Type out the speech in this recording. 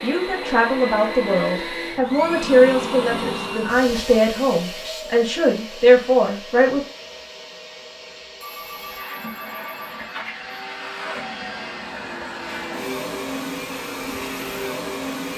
You that travel about the world have more materials for letters than I who stay at home, and should, therefore, write with